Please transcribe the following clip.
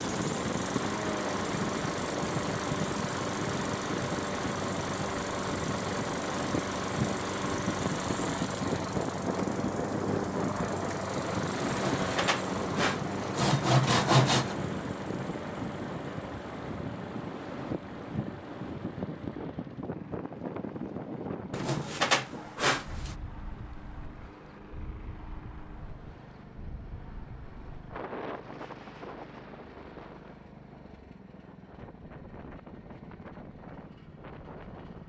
(no speech)